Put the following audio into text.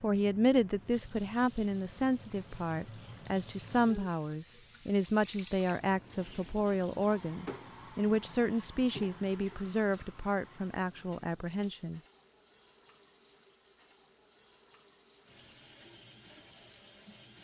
For he admitted that this could happen in the sensitive part as to some powers, inasmuch as they are acts of corporeal organs, in which certain species may be preserved apart from actual apprehension.